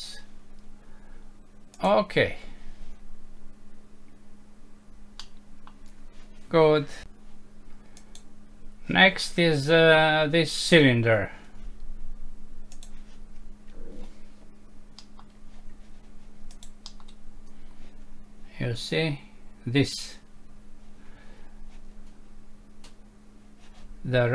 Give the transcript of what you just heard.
Okay. Good. Next is this cylinder. You see this, the